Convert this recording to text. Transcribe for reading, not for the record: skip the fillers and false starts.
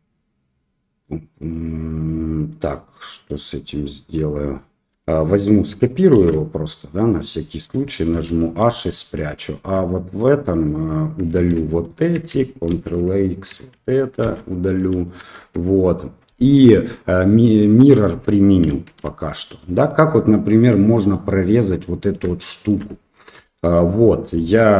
Так, что с этим сделаю? Возьму, скопирую его просто, да, на всякий случай, нажму H и спрячу. А вот в этом удалю вот эти, Ctrl-X, вот это удалю, вот. И Mirror применю пока что. Да, как вот, например, можно прорезать вот эту вот штуку. Вот, я